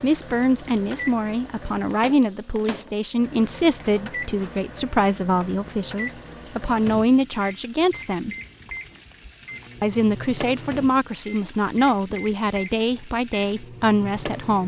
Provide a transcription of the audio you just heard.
Miss Burns and Miss Morey, upon arriving at the police station, insisted, to the great surprise of all the officials, upon knowing the charge against them. As in the crusade for democracy must not know that we had a day-by-day unrest at home.